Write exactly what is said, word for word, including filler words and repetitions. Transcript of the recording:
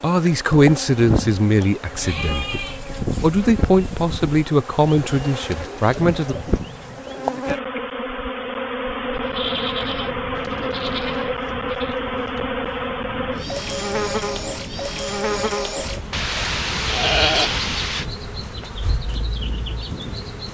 Are these coincidences merely accidental, or do they point possibly to a common tradition, a fragment of the